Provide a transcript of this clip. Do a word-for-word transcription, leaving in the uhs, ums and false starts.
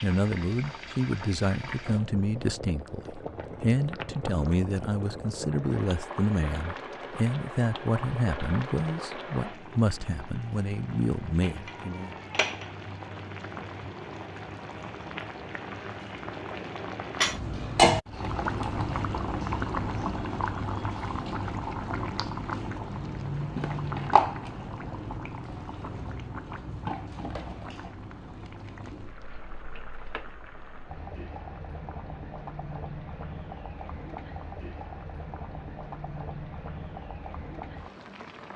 In another mood, she would desire to come to me distinctly, and to tell me that I was considerably less than a man, and that what had happened was what must happen when a real male came along.